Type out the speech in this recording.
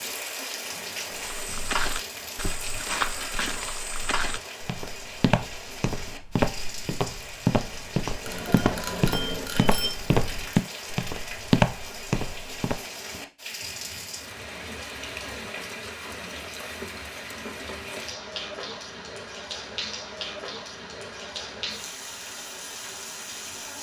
(no speech)